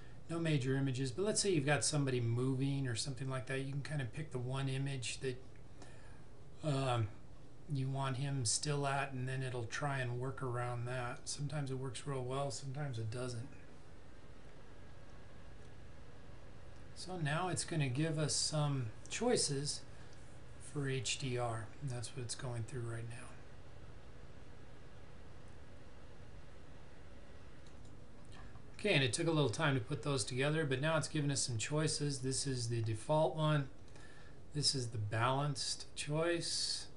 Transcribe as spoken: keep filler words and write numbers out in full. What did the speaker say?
No major images, but let's say you've got somebody moving or something like that. You can kind of pick the one image that um, you want him still at, and then it'll try and work around that. Sometimes it works real well, sometimes it doesn't. So now it's going to give us some choices for H D R. That's what it's going through right now. Okay, and it took a little time to put those together, but now it's giving us some choices. This is the default one. This is the balanced choice.